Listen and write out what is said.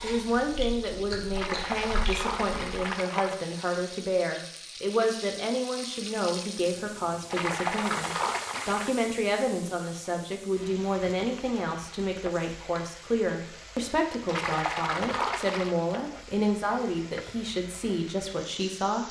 There was one thing that would have made the pang of disappointment in her husband harder to bear. It was that anyone should know he gave her cause for disappointment. Documentary evidence on this subject would do more than anything else to make the right course clear. "Your spectacles, godfather," said Romola, in anxiety that he should see just what she saw.